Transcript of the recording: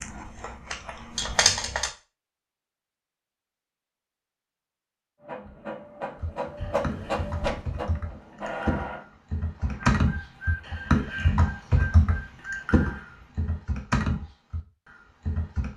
(no speech)